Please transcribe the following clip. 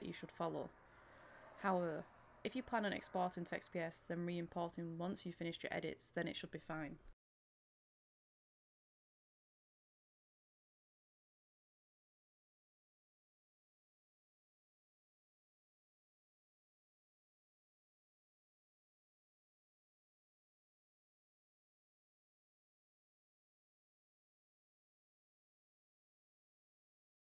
you should follow. However, if you plan on exporting to XPS then re-importing once you've finished your edits, then it should be fine.